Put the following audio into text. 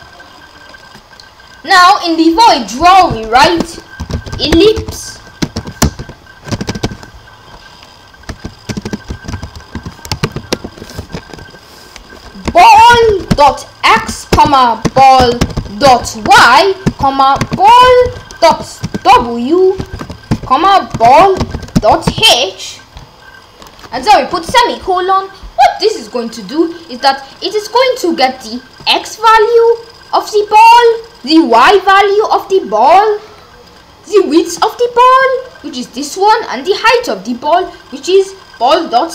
Now in the void, draw we write ellipse. Ball dot x comma ball dot y comma ball dot w comma ball dot h, and then we put semicolon. What this is going to do is that it is going to get the x value of the ball, the y value of the ball, the width of the ball, which is this one, and the height of the ball, which is ball dot